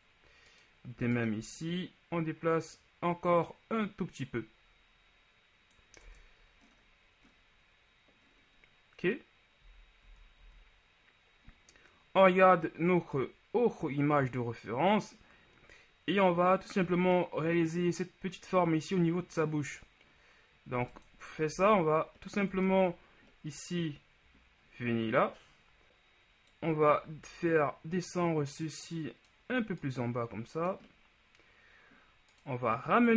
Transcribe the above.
De même ici, on déplace encore un tout petit peu. Ok. On regarde notre autre image de référence et on va tout simplement réaliser cette petite forme ici au niveau de sa bouche. Donc pour faire ça, on va tout simplement ici venir là. On va faire descendre ceci un peu plus en bas comme ça. On va ramener